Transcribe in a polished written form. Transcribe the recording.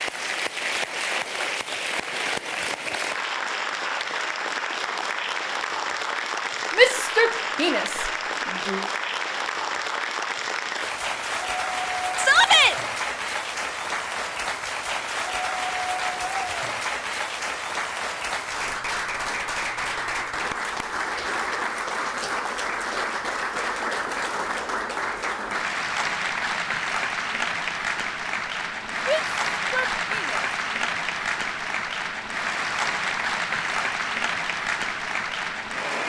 Mr. Penis. Stop it!